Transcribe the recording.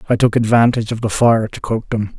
I took advantage of the fire to cook them.